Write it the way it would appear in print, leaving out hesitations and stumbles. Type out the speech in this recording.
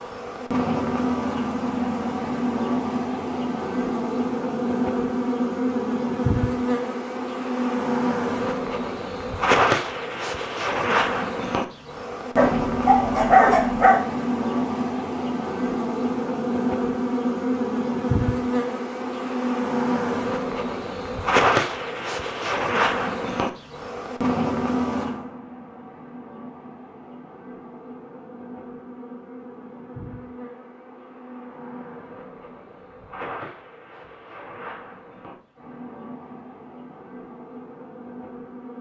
(no speech)